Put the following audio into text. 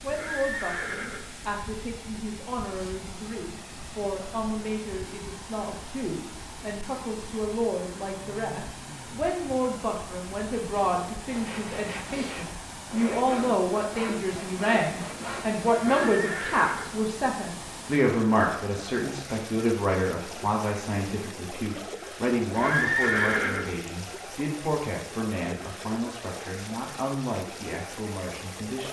When Lord Buckley, after taking his honorary degree, for alma mater is a snob too, and chuckles to a lord like the rest, when Lord Buckram went abroad to finish his education, you all know what dangers he ran, and what numbers of caps were set him. We have remarked that a certain speculative writer of quasi-scientific repute, writing long before the Russian invasion, did forecast for man a final structure not unlike the actual Martian condition.